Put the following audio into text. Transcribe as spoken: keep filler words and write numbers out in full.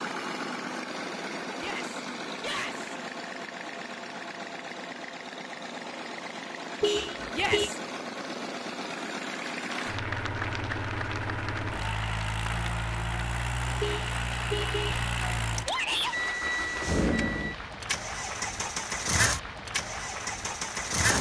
Yes!